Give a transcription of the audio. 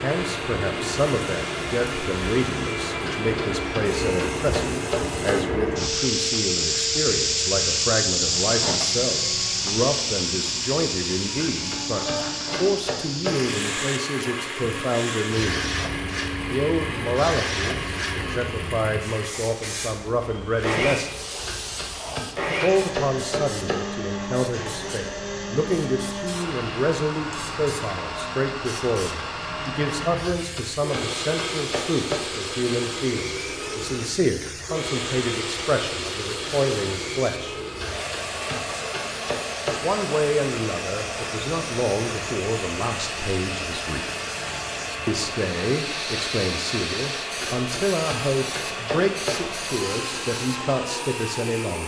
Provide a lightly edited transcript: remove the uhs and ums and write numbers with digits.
Hence, perhaps some of that depth and weightiness which make this play so impressive, as with the true seal of experience, like a fragment of life itself, rough and disjointed indeed, but forced to yield in places its profounder meaning. The old morality exemplified most often some rough and ready lesson. Called upon suddenly to encounter his fate, looking with keen and resolute profile straight before him, he gives utterance to some of the central truths of human feeling, the sincere, concentrated expression of the recoiling flesh. One way and another, it was not long before the last page was reached. "We stay," explained Celia, "until our host breaks its words that he can't stick us any longer."